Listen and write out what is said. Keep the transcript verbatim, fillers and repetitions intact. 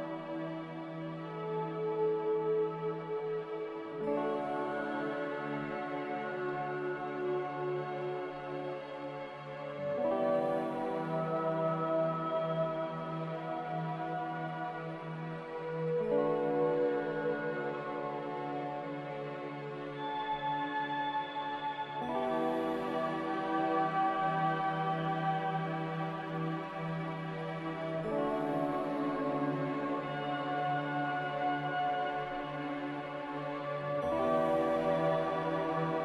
(no speech)